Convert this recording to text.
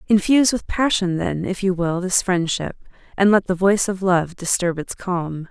Infuse with passion then, if you will, this friendship, and let the voice of love disturb its calm.